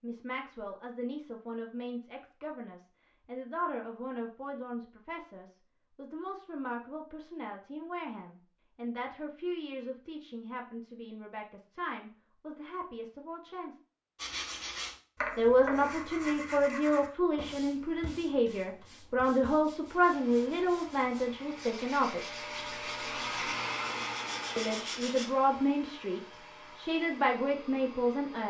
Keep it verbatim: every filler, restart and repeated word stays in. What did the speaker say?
Miss Maxwell, as the niece of one of Maine's ex governors and the daughter of one of Bowdoin's professors, was the most remarkable personality in Wareham, and that her few years of teaching happened to be in Rebecca's time was the happiest of all chances. There was an opportunity for a deal of foolish and imprudent behavior, but on the whole surprisingly little advantage was taken of it. The village, with a broad main street, shaded by great maples and elms,